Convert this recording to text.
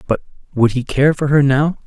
But would he care for her now?